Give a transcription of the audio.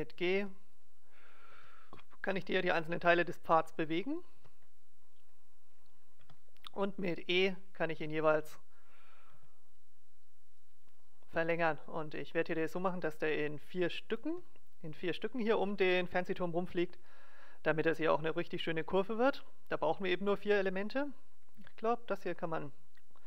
mit G kann ich die einzelnen Teile des Parts bewegen. Und mit E kann ich ihn jeweils verlängern. Und ich werde hier das so machen, dass der in 4 Stücken hier um den Fancy-Turm rumfliegt, damit das hier auch eine richtig schöne Kurve wird. Da brauchen wir eben nur 4 Elemente. Ich glaube, das hier kann man